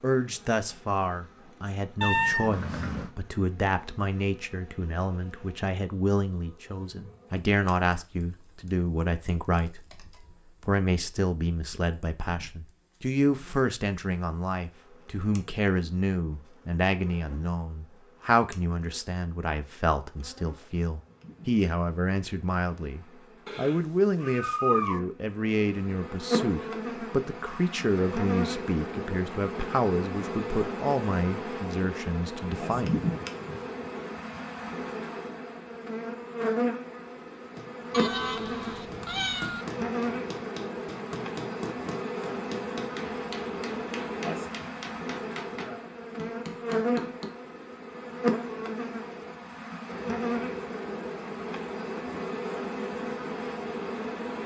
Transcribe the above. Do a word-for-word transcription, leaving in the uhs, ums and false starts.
Urged thus far, I had no choice but to adapt my nature to an element which I had willingly chosen. I dare not ask you to do what I think right, for I may still be misled by passion. To you, first entering on life, to whom care is new and agony unknown, how can you understand what I have felt and still feel?" He, however, answered mildly, "I would willingly afford you every aid in your pursuit, but the creature of whom you speak appears to have powers which would put all my exertions to defiance."